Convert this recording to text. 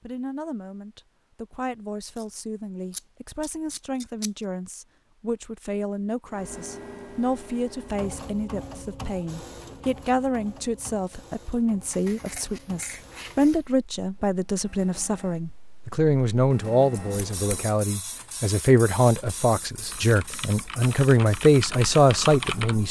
But in another moment, the quiet voice fell soothingly, expressing a strength of endurance which would fail in no crisis, nor fear to face any depths of pain, yet gathering to itself a poignancy of sweetness, rendered richer by the discipline of suffering. The clearing was known to all the boys of the locality as a favorite haunt of foxes, jerk, and uncovering my face, I saw a sight that made me